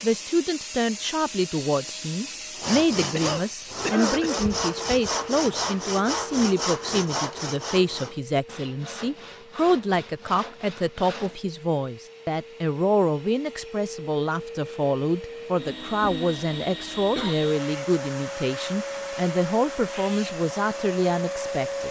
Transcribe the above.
The student turned sharply towards him, made a grimace, and bringing his face close into unseemly proximity to the face of His Excellency, crowed like a cock at the top of his voice. That a roar of inexpressible laughter followed, for the crow was an extraordinarily good imitation, and the whole performance was utterly unexpected.